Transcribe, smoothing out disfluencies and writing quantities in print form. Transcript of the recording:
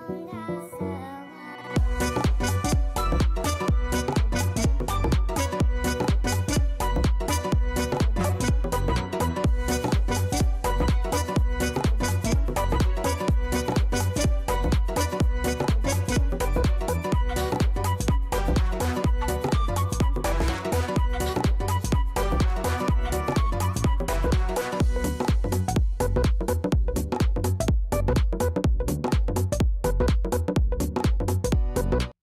(no speech)